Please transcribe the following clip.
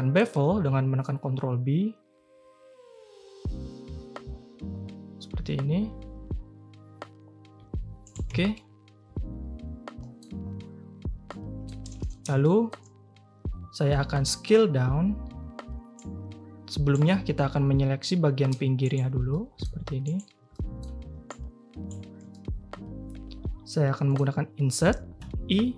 bevel dengan menekan Ctrl B seperti ini. Oke. Lalu saya akan scale down. Sebelumnya kita akan menyeleksi bagian pinggirnya dulu seperti ini. Saya akan menggunakan insert I,